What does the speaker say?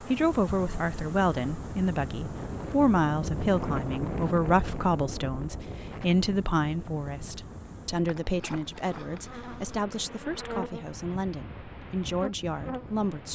He drove over with Arthur Weldon, in the buggy, 4 miles of hill climbing over rough cobblestones into the pine forest. Under the patronage of Edwards, established the first coffee house in London, in George Yard, Lombard Street.